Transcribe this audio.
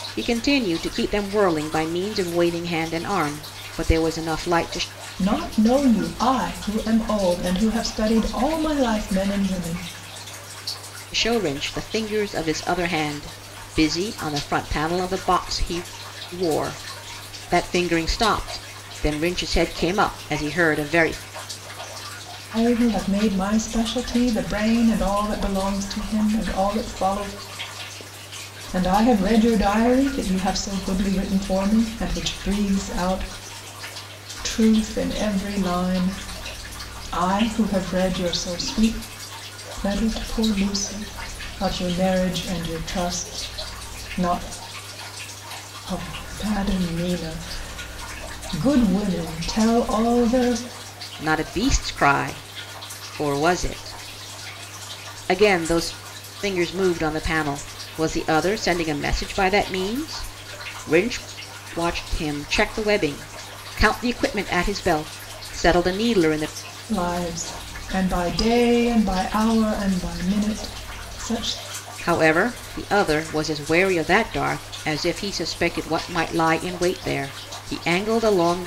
He continued to keep them whirling by means of waving hand and arm, but there was enough light to Not know you, I, who am old, and who have studied all my life men and women. Show wrenched the fingers of his other hand, busy on the front panel of the box he wore. That fingering stopped. Then Wrench's head came up as he heard a very I who have made my specialty the brain and all that belongs to him and all that follows. And I have read your diary that you have so goodly written for me, and which breathes out truth in every line. I who have read your so sweet letter to poor Lucy about your marriage and your trust, not, oh, pardon Mina, good women tell all their... Not a beast's cry, or was it? Again those fingers moved on the panel. Was the other sending a message by that means? Wrench watched him check the webbing, count the equipment at his belt, settle the needler in the lives, and by day and by hour and by minute, such... However, the other was as wary of that dark as if he suspected what might lie in wait there. He angled along